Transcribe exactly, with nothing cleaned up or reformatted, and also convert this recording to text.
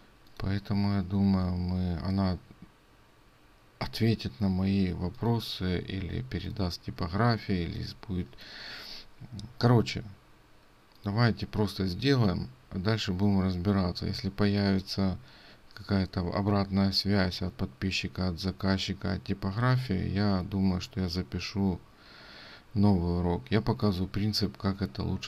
Поэтому я думаю, мы, она ответит на мои вопросы или передаст типографии, или будет... Короче, давайте просто сделаем, а дальше будем разбираться. Если появится какая-то обратная связь от подписчика, от заказчика, от типографии, я думаю, что я запишу новый урок. Я показываю принцип, как это лучше